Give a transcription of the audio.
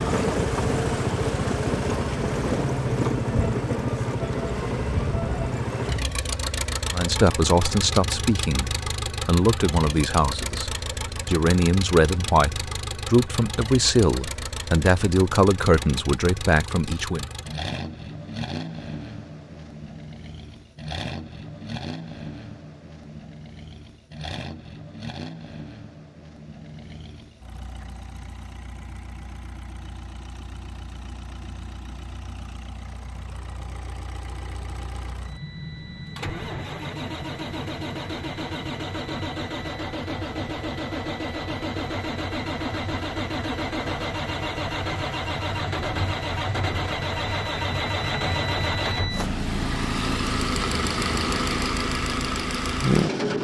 Glanced up as Austin stopped speaking and looked at one of these houses. Geraniums, red and white, drooped from every sill, and daffodil-colored curtains were draped back from each window.